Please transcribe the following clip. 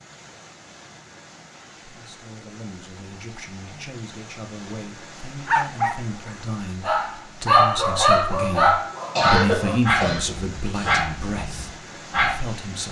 As a lunge as the Egyptian chased each other away, fainter and fainter, dying, to lose himself again beneath the influence of the blighting breath. He felt himself